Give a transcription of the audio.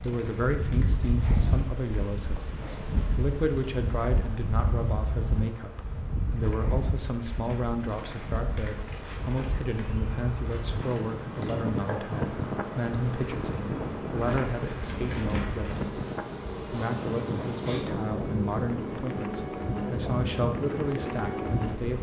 There were the very faint stains of some other yellow substance, a liquid which had dried and did not rub off as a make-up, and there were also some small round drops of dark red, almost hidden in the fancy wet scrollwork of the lettering on the top. Manton pictured him. The latter had escaped me altogether. Immaculate with its white tile and modern appointments, I saw a shelf literally stacked, and this day of